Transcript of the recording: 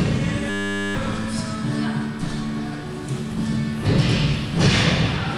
(no speech)